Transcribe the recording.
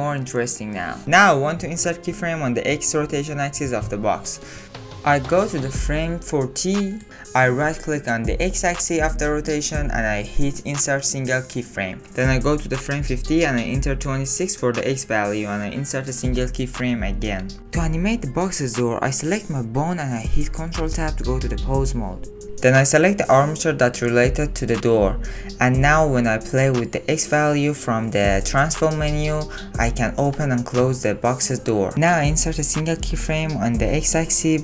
more interesting now. Now I want to insert keyframe on the X rotation axis of the box. I go to the frame for T, I right click on the X axis of the rotation and I hit insert single keyframe. Then I go to the frame 50 and I enter 26 for the X value and I insert a single keyframe again. To animate the box's door, I select my bone and I hit Ctrl tab to go to the pose mode. Then I select the armature that's related to the door, and now when I play with the X value from the transform menu, I can open and close the box's door. Now I insert a single keyframe on the X axis